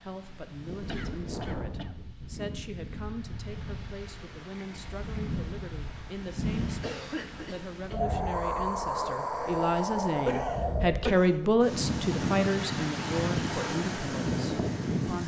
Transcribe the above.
health but militant in spirit, said she had come to take her place with the women struggling for liberty in the same spirit that her revolutionary ancestor, Eliza Zane, had carried bullets to the fighters in the War for Independence. On